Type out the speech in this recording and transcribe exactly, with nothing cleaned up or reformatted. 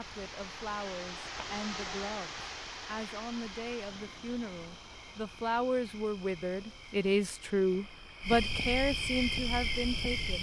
bouquet of flowers and the gloves, as on the day of the funeral. The flowers were withered, it is true, but care seemed to have been taken.